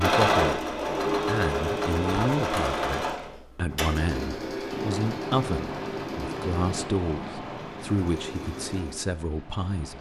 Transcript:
the bottom, and in the other part of it, at one end, was an oven with glass doors, through which he could see several pies